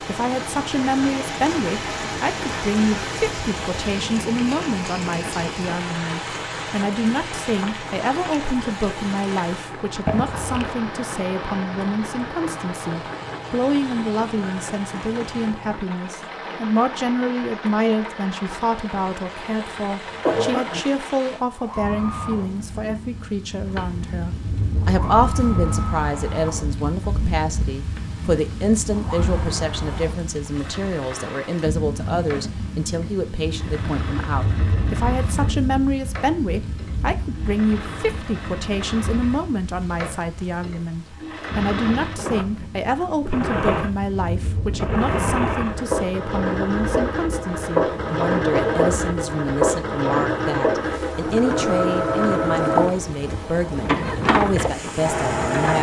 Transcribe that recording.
If I had such a memory as Benwick, I could bring you 50 quotations in a moment on my side of the argument, and I do not think I ever opened a book in my life which had not something to say upon a woman's inconstancy, glowing and lovely in sensibility and happiness, and more generally admired than she thought about or cared for. She had cheerful or forbearing feelings for every creature around her. I have often been surprised at Edison's wonderful capacity for the instant visual perception of differences in materials that were invisible to others until he would patiently point them out. If I had such a memory as Benwick, I could bring you 50 quotations in a moment on my side of the argument, and I do not think I ever opened a book in my life which had not something to say upon a woman's inconstancy. I wonder at Edison's reminiscent remark that in any trade any of my boys made at Bergman, I always got the best of it, no matter